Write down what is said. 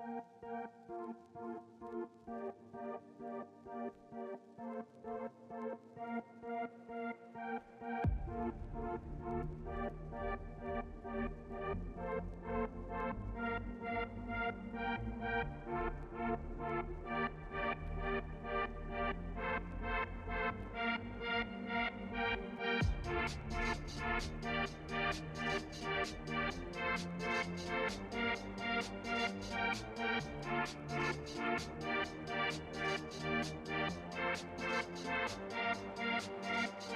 (no speech)